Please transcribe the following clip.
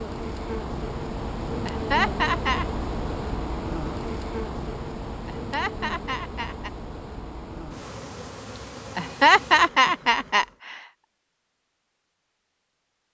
(no speech)